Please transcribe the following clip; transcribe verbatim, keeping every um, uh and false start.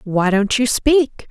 Why don't you speak?